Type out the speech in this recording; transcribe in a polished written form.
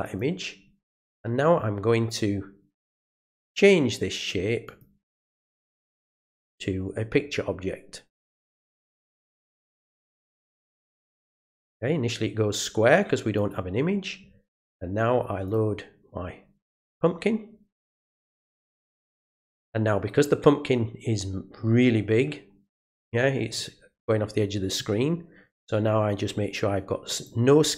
image. And now I'm going to change this shape to a picture object. Okay, initially it goes square because we don't have an image. And now I load my pumpkin. And now because the pumpkin is really big, yeah, it's going off the edge of the screen. So now I just make sure I've got no